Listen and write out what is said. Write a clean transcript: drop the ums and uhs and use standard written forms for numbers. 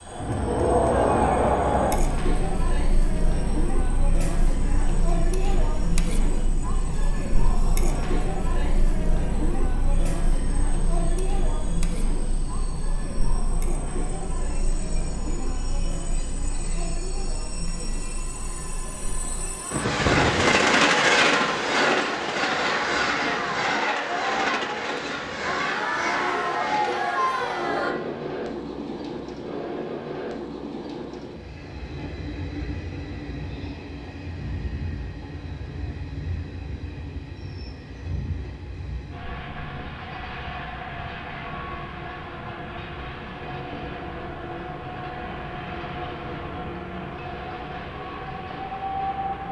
(no speech)